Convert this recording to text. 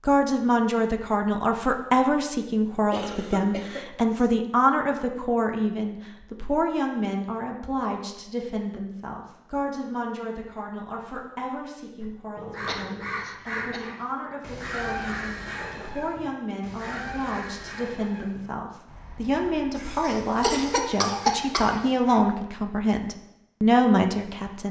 Guards of Monsieur the Cardinal are forever seeking quarrels with them, and for the honor of the corps even, the poor young men are obliged to defend themselves. Guards of Monsieur the Cardinal are forever seeking quarrels with them, and for the honor of the corps even, the poor young men are obliged to defend themselves." The young man departed, laughing at the joke, which he thought he alone could comprehend. "No, my dear Captain.